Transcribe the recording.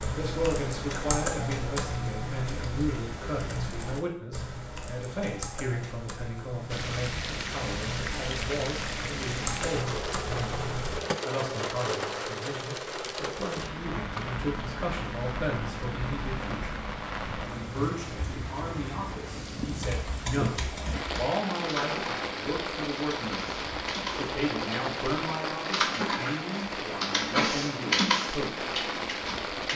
This world is required that we investigate any unusual occurrence we may witness face, hearing from the pinnacle of the tower how it was indeed installed. I lost my target position, but plunged immediately into discussion about plans for the immediate future. Converged the army office. He said, "No. All my life I have worked for the working man. If they would now burn my office and hang me, why, let them do it. So what?"